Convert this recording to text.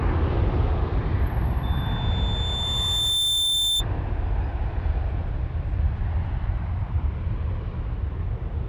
(no speech)